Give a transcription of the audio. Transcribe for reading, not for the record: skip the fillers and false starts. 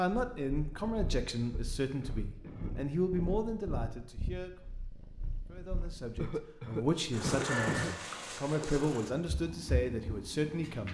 I'm not in, Comrade Jackson is certain to be, and he will be more than delighted to hear further on the subject, of which he is such a master. Comrade Preble was understood to say that he would certainly come.